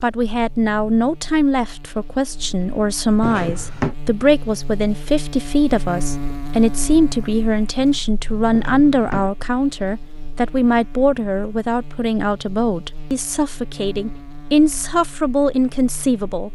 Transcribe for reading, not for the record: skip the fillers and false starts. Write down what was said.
But we had now no time left for question or surmise. The brig was within 50 feet of us, and it seemed to be her intention to run under our counter, that we might board her without putting out a boat. It's suffocating, insufferable, inconceivable.